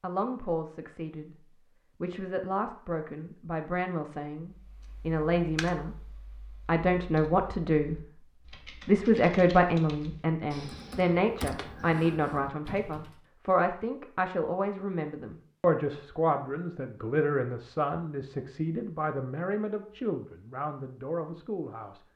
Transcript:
A long pause succeeded, which was at last broken by Branwell saying, in a lazy manner, "I don't know what to do." This was echoed by Emily and Anne. Their nature I need not write on paper, for I think I shall always remember them. Gorgeous squadrons that glitter in the sun is succeeded by the merriment of children round the door of a schoolhouse,